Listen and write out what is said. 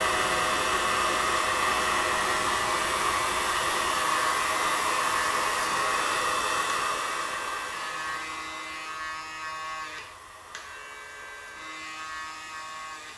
(no speech)